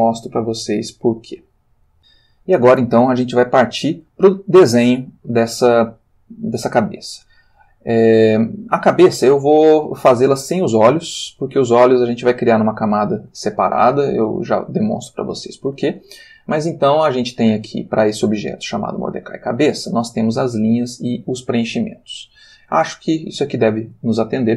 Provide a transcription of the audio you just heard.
Mostro para vocês por quê. E agora então a gente vai partir para o desenho dessa cabeça. A cabeça eu vou fazê-la sem os olhos, porque os olhos a gente vai criar numa camada separada, eu já demonstro para vocês por quê. Mas então a gente tem aqui, para esse objeto chamado Mordecai Cabeça, nós temos as linhas e os preenchimentos. Acho que isso aqui deve nos atender